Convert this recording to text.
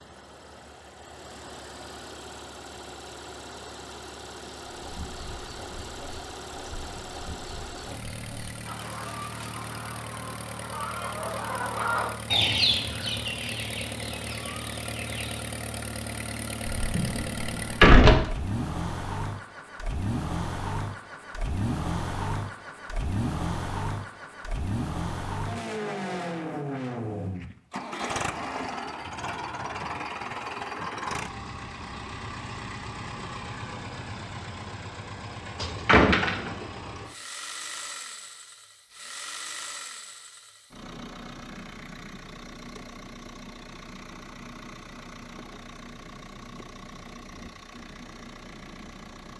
(no speech)